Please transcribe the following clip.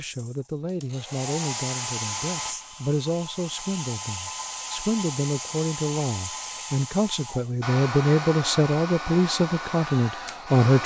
show that the lady has not only got into their debt, but has also swindled them according to law, and consequently they have been able to set all the police of the continent on her